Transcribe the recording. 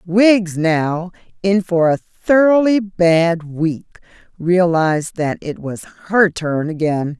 Wiggs now, in for a thoroughly bad week, realized that it was her turn again.